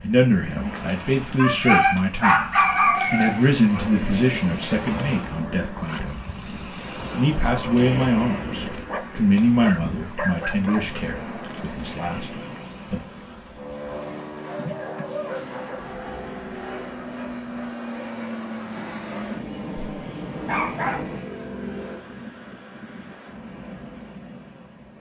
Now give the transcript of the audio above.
and under him I had faithfully served my time, and had risen to the position of second mate on Death Kingdom; and he passed away in my arms, commending my mother to my tenderest care with his last